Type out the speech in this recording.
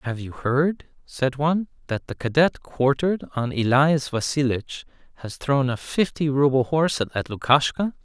"Have you heard," said one, "that the cadet quartered on Elias Vasilich has thrown a 50-ruble horse at Lukashka?"